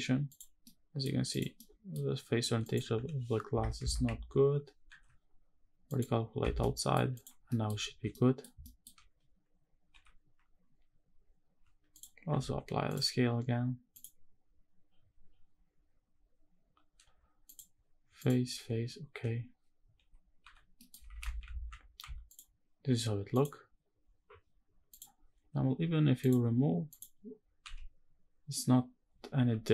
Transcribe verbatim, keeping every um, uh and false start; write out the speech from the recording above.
As you can see, the face orientation of the class is not good. Recalculate outside, and now it should be good. Also apply the scale again. Face, face, okay. This is how it looks. Now, even if you remove, it's not any different.